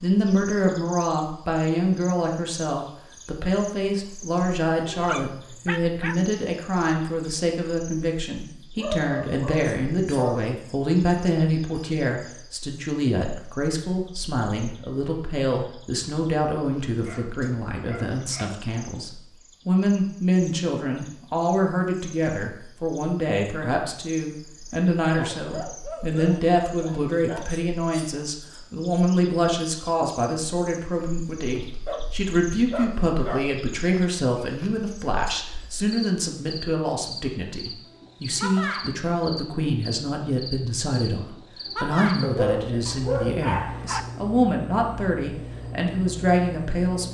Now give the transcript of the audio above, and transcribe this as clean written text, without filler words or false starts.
In the murder of Marat by a young girl like herself, the pale-faced, large-eyed Charlotte, who had committed a crime for the sake of a conviction. He turned, and there, in the doorway, holding back the heavy portiere, stood Juliet, graceful, smiling, a little pale, this no doubt owing to the flickering light of the unsnuffed candles. Women, men, children, all were herded together, for one day, perhaps two, and a night or so, and then death would obliterate the petty annoyances, the womanly blushes caused by the sordid propinquity. She'd rebuke you publicly and betray herself and you in a flash, sooner than submit to a loss of dignity. You see, the trial of the Queen has not yet been decided on, but I know that it is in the air. A woman, not 30, and who is dragging a pale